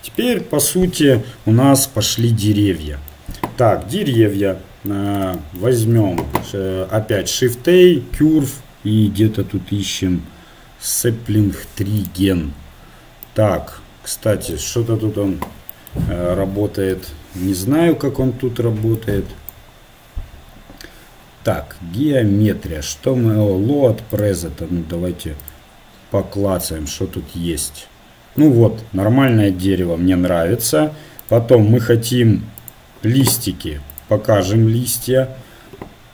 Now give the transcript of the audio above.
Теперь, по сути, у нас пошли деревья. Так, деревья. Возьмем опять Shift-A, Curve и где-то тут ищем Sapling 3 Gen. Так, кстати, что-то тут он работает. Не знаю, как он тут работает. Так, геометрия. Что мы... Load Preset. Ну, давайте поклацаем, что тут есть. Ну вот, нормальное дерево, мне нравится. Потом мы хотим листики. Покажем листья.